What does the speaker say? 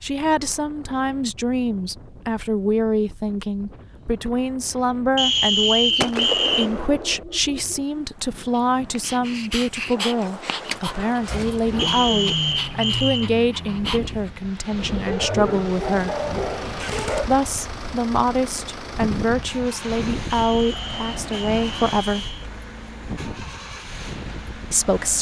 She had sometimes dreams, after weary thinking, between slumber and waking, in which she seemed to fly to some beautiful girl, apparently Lady Aoi, and to engage in bitter contention and struggle with her. Thus, the modest and virtuous Lady Aoi passed away forever. Spoke